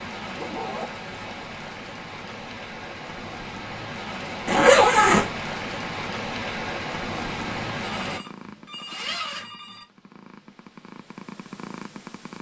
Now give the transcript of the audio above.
(no speech)